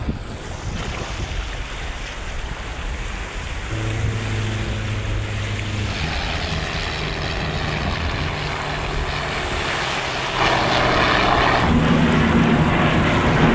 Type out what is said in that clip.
(no speech)